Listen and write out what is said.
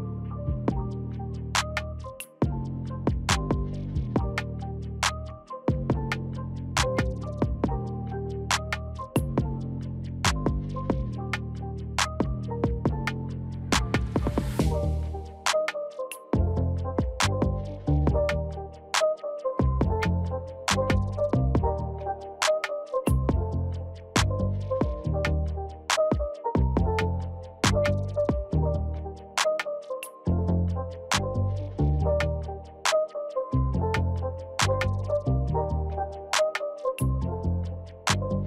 (no speech)